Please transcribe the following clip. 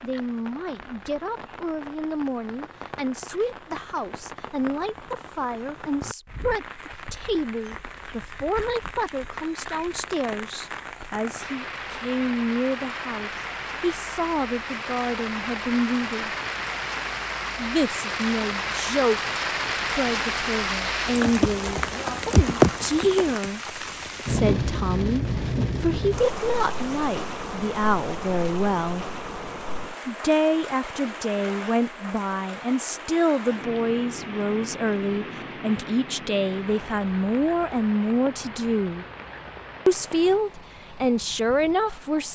They might get up early in the morning and sweep the house and light the fire and spread the table before my father comes downstairs." As he came near the house, he saw that the garden had been weeded. "This is no joke," cried the tailor angrily. "Oh dear!" said Tommy, for he did not like the owl very well. Day after day went by, and still the boys rose early, and each day they found more and more to do. Field, and sure enough were